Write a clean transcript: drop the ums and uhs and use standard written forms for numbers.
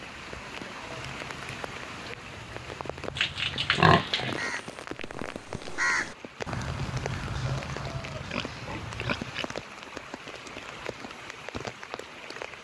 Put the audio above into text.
(no speech)